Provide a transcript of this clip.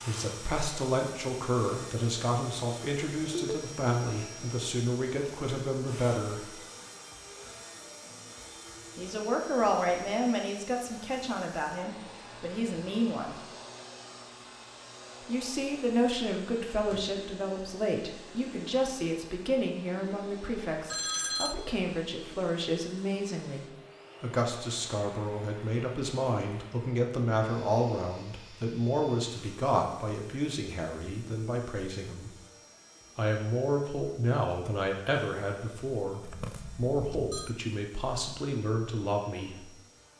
It's a pestilential cur that has got himself introduced into the family, and the sooner we get quit of him, the better. He's a worker all right, ma'am, and he's got some catch on about him, but he's a mean one. You see, the notion of good fellowship develops late. You can just see its beginning here among the prefects. Up at Cambridge it flourishes amazingly. Augustus Scarborough had made up his mind, looking at the matter all round, that more was to be got by abusing Harry than by praising him. I have more hope now than I have ever had before. More hope that you may possibly learn to love me.